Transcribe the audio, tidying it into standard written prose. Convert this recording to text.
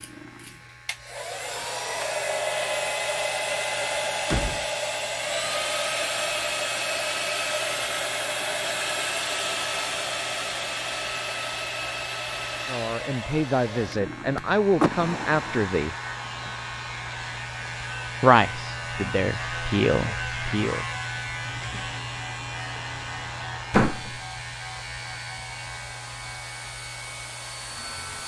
And pay thy visit, and I will come after thee. Thrice did their peal peal.